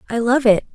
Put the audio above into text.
I love it.